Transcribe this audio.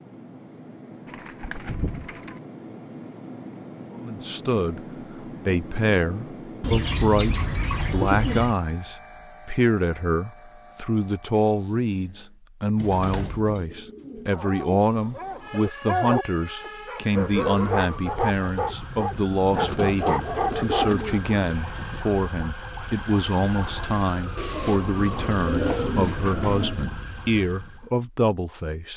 Stood, a pair of bright black eyes peered at her through the tall reeds and wild rice. Every autumn, with the hunters, came the unhappy parents of the lost baby to search again for him. It was almost time for the return of her husband, Ear of Doubleface.